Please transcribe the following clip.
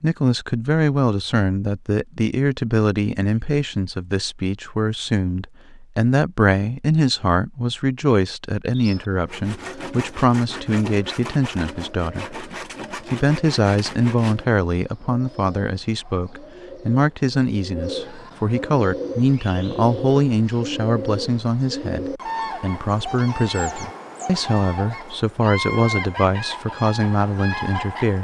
Nicholas could very well discern that the irritability and impatience of this speech were assumed, and that Bray, in his heart, was rejoiced at any interruption which promised to engage the attention of his daughter. He bent his eyes involuntarily upon the father as he spoke, and marked his uneasiness, for he colored. Meantime all holy angels shower blessings on his head, and prosper and preserve him. The device, however, so far as it was a device for causing Madeleine to interfere,